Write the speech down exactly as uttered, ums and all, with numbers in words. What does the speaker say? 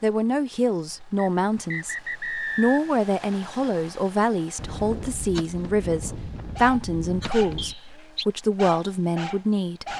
There were no hills nor mountains, nor were there any hollows or valleys to hold the seas and rivers, fountains and pools, which the world of men would need.